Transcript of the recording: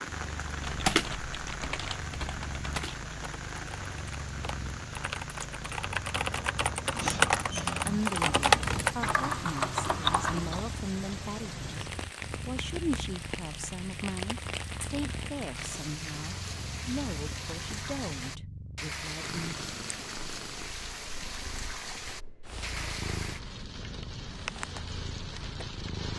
Why shouldn't she have some of mine? They'd pair somehow. No, of course you don't, replied Eve.